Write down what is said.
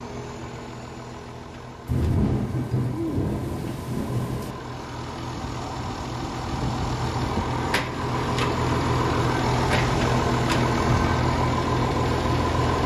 (no speech)